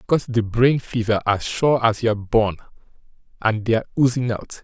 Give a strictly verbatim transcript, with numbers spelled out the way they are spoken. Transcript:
Because the brain fever as sure as you're born, and they're oozing out.